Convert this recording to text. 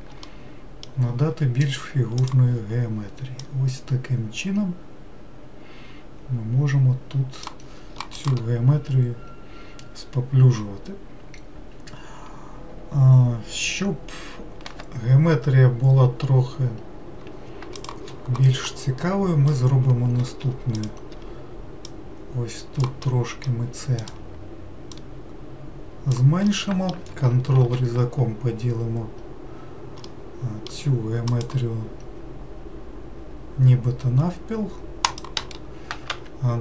надати більш фігурної геометрії. Ось таким чином ми можемо тут цю геометрію споплюжувати. Щоб геометрія була трохи більш цікавою, ми зробимо наступне. Ось тут трошки ми це зменшимо, Ctrl-різаком поділимо цю геометрію нібито навпіл.